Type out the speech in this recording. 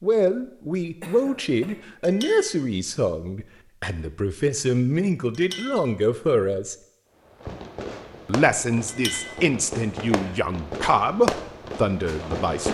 Well, we wrote in a nursery song, and the professor mingled it longer for us. Lessons this instant, you young cub, thundered the vice